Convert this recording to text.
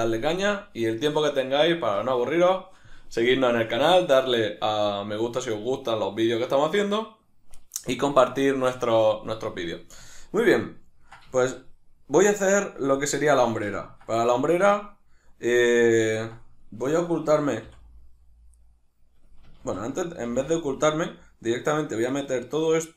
darle caña y el tiempo que tengáis para no aburriros, seguirnos en el canal, darle a me gusta si os gustan los vídeos que estamos haciendo y compartir nuestros vídeos. Muy bien, pues voy a hacer lo que sería la hombrera. Para la hombrera voy a ocultarme. Bueno, antes, en vez de ocultarme, directamente voy a meter todo esto